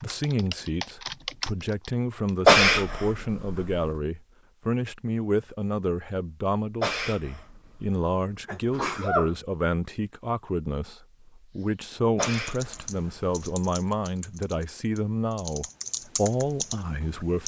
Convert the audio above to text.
The singing seat, projecting from the central portion of the gallery, furnished me with another hebdomadal study, in large gilt letters of antique awkwardness, which so impressed themselves on my mind that I see them now. All eyes were